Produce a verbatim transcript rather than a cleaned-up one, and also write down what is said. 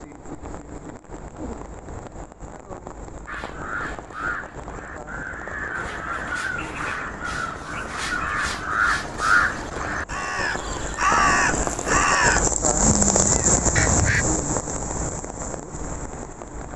(no speech)